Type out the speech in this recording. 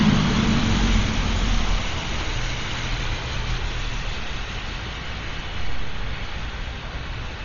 (no speech)